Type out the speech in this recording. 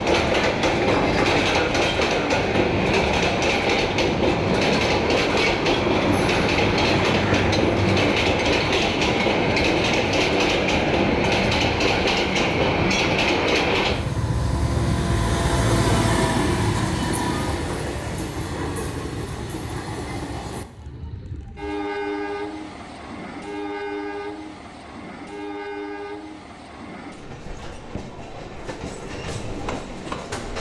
(no speech)